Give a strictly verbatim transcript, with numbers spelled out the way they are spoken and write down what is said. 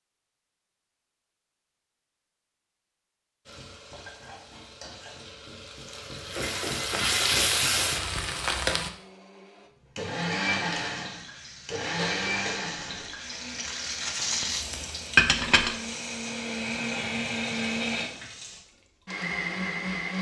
(no speech)